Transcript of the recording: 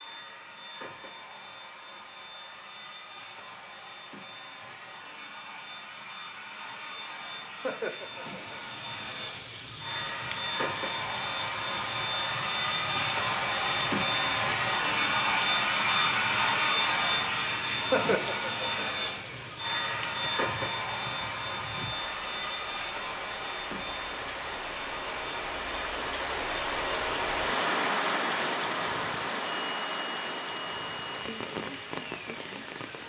(no speech)